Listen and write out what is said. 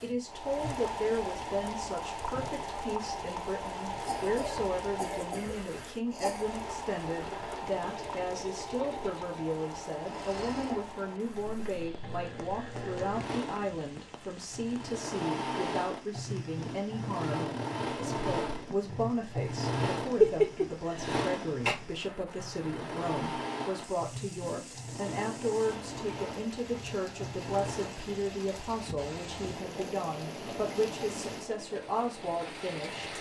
It is told that there was then such perfect peace in Britain, wheresoever the dominion of King Edwin extended, that, as is still proverbially said, a woman with her newborn babe might walk throughout the island from sea to sea without receiving any harm. This pope was Boniface, the fourth after the Blessed Gregory, Bishop of the city of Rome, was brought to York, and afterwards taken into the church of the Blessed Peter the Apostle, which he had begun, but which his successor Oswald finished,